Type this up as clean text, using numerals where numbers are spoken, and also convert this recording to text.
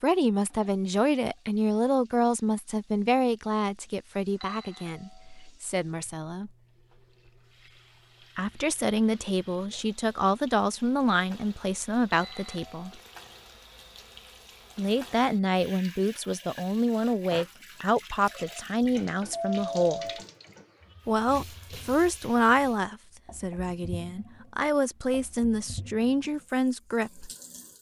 Freddie must have enjoyed it, and your little girls must have been very glad to get Freddie back again," said Marcella. After setting the table, she took all the dolls from the line and placed them about the table. Late that night, when Boots was the only one awake, out popped a tiny mouse from the hole. "Well, first when I left," said Raggedy Ann, "I was placed in the Stranger Friend's grip.